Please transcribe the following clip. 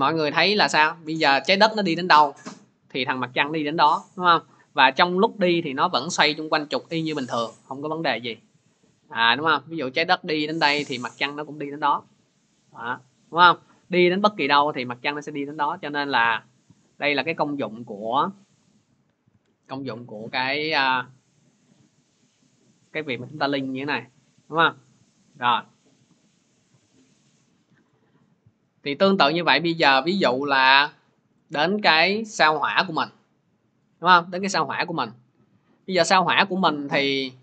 Mọi người thấy là sao? Bây giờ trái đất nó đi đến đâu thì thằng mặt trăng đi đến đó, đúng không? Và trong lúc đi thì nó vẫn xoay chung quanh trục y như bình thường, không có vấn đề gì. Đúng không? Ví dụ trái đất đi đến đây thì mặt trăng nó cũng đi đến đó. Đúng không? Đi đến bất kỳ đâu thì mặt trăng nó sẽ đi đến đó. Cho nên là đây là cái công dụng của cái việc mà chúng ta link như thế này, đúng không? Rồi. Thì tương tự như vậy, bây giờ ví dụ là đến cái sao hỏa của mình, đúng không? Đến cái sao hỏa của mình. Bây giờ sao hỏa của mình thì